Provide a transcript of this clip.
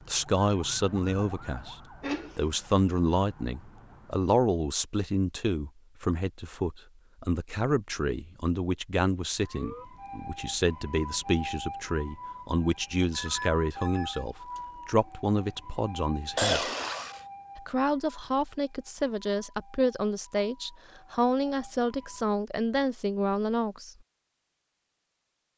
The sky was suddenly overcast. There was thunder and lightning. A laurel was split in two from head to foot, and the carob tree under which Gan was sitting, which is said to be the species of tree on which Judas Iscariot hung himself, dropped one of its pods on his head. Crowds of half-naked savages appeared on the stage, howling a Celtic song and dancing round an ox.